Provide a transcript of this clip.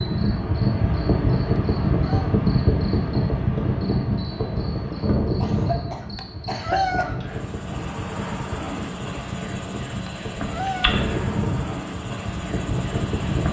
(no speech)